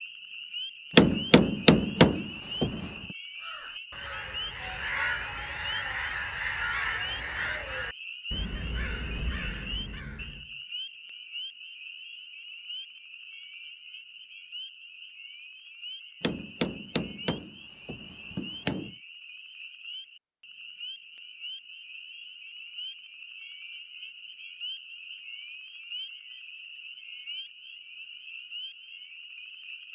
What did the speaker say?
(no speech)